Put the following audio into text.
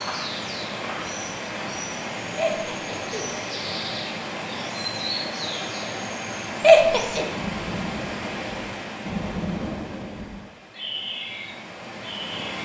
(no speech)